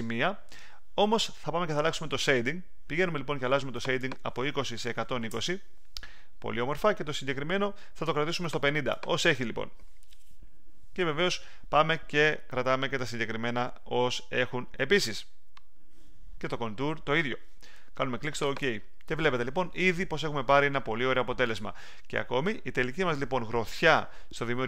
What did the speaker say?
σημεία. Όμως θα πάμε και θα αλλάξουμε το shading. Πηγαίνουμε λοιπόν και αλλάζουμε το shading από 20 σε 120. Πολύ όμορφα, και το συγκεκριμένο θα το κρατήσουμε στο 50. Ως έχει λοιπόν. Και βεβαίως πάμε και κρατάμε και τα συγκεκριμένα ως έχουν επίσης. Και το contour το ίδιο. Κάνουμε κλικ στο OK. Και βλέπετε λοιπόν ήδη πως έχουμε πάρει ένα πολύ ωραίο αποτέλεσμα. Και ακόμη η τελική μας λοιπόν γροθιά στο δημιουργικό